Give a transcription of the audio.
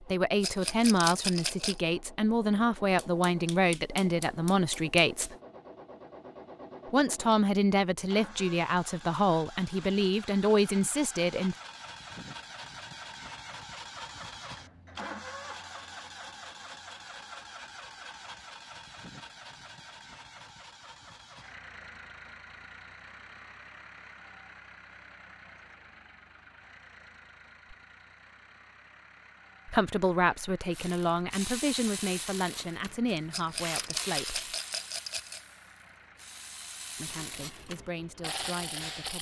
They were 8 or 10 miles from the city gates and more than halfway up the winding road that ended at the monastery gates. Once Tom had endeavoured to lift Julia out of the hole, and he believed and always insisted in comfortable wraps were taken along and provision was made for luncheon at an inn halfway up the slope. Mechanically, his brain still striving with the problem.